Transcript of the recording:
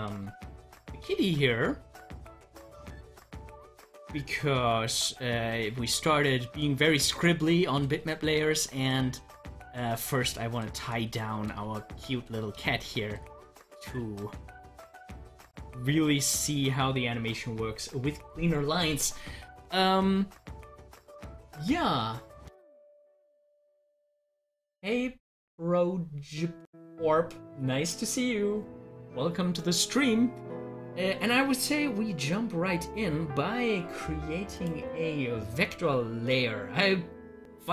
kitty here. Because we started being very scribbly on bitmap layers, and first I want to tie down our cute little cat here to really see how the animation works with cleaner lines. Yeah. Hey, Proorp, nice to see you. Welcome to the stream. And I would say we jump right in by creating a vector layer.